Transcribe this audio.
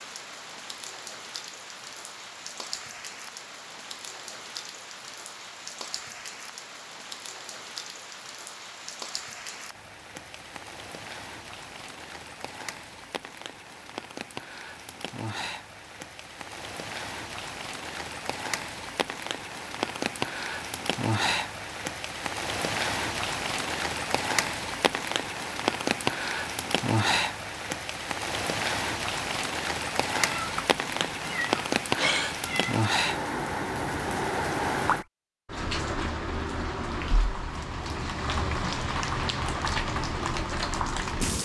(no speech)